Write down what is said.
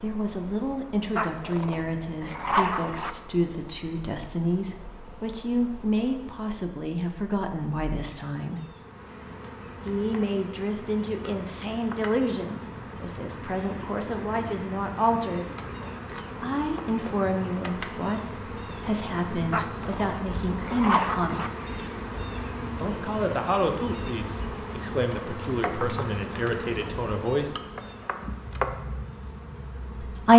There was a little introductory narrative prefixed to the two destinies, which you may possibly have forgotten by this time. He may drift into insane delusions if his present course of life is not altered. I inform you of what has happened without making any comment. Don't call it the hollow tooth, please, exclaimed the peculiar person in an irritated tone of voice.